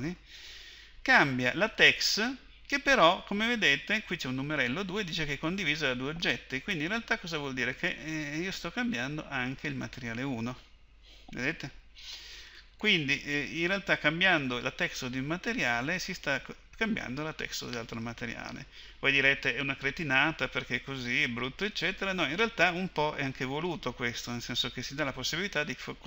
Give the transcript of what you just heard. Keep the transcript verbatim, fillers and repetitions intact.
cambia la text, che però, come vedete, qui c'è un numerello due, dice che è condivisa da due oggetti, quindi in realtà cosa vuol dire? Che eh, io sto cambiando anche il materiale uno, vedete? Quindi eh, in realtà cambiando la text di un materiale si sta cambiando la text dell'altro materiale. Voi direte è una cretinata perché è così, è brutto eccetera, no, in realtà un po' è anche voluto questo, nel senso che si dà la possibilità di